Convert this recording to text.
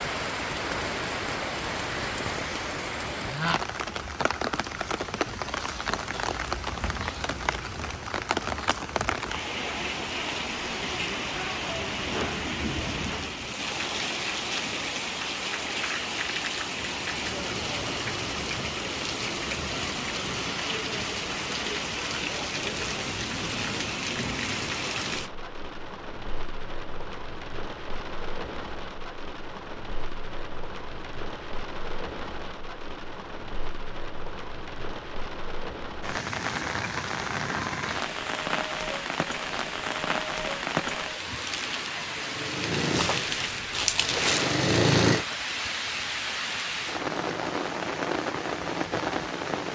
(no speech)